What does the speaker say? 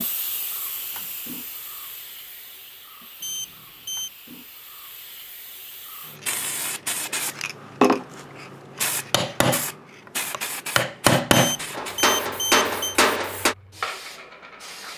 (no speech)